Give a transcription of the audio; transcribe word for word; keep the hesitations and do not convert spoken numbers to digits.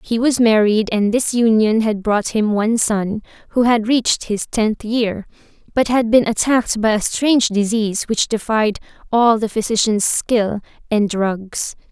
He was married, and this union had brought him one son, who had reached his tenth year, but had been attacked by a strange disease which defied all the physician's skill and drugs.